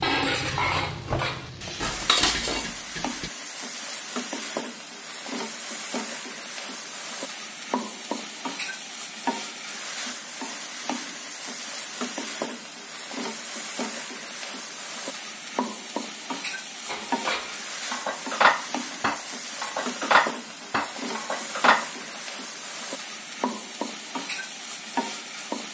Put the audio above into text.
(no speech)